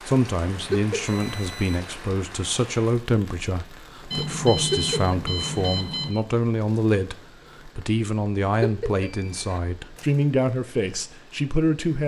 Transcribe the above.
Sometimes the instrument has been exposed to such a low temperature that frost is found to have formed not only on the lid, but even on the iron plate inside. Streaming down her face, she put her two hands